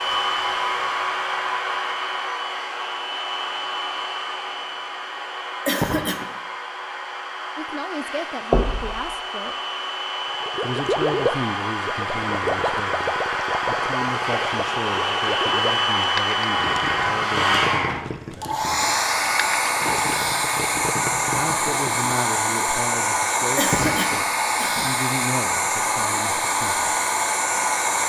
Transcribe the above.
You can always get that help if we ask for it. It was a terrible thing to lose a companion like that. The calm reflection shows that there could not have been a better ending to the horrible incident. Asked what was the matter, he replied with a straight answer. He didn't know at the time of the time.